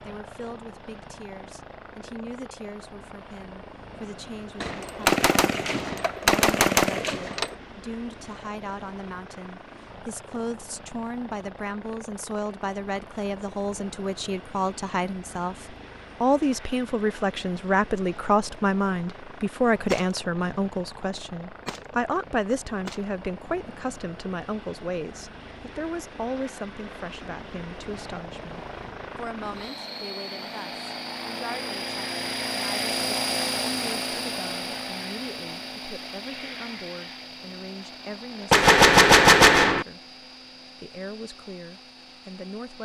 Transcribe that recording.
They were filled with big tears, and he knew the tears were for him, for the change which had come, doomed to hide out on the mountain, his clothes torn by the brambles and soiled by the red clay of the holes into which he had crawled to hide himself. All these painful reflections rapidly crossed my mind before I could answer my uncle's question. I ought by this time to have been quite accustomed to my uncle's ways, but there was always something fresh about him to astonish me. For a moment they waited thus, regarding each other, and neither spoke. The gun, and immediately he put everything on board and arranged every necessary. The air was clear, and the northwest